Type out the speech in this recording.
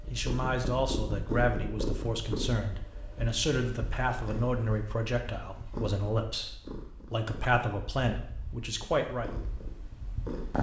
He surmised also that gravity was the force concerned, and asserted that the path of an ordinary projectile was an ellipse, like the path of a planet, which is quite right.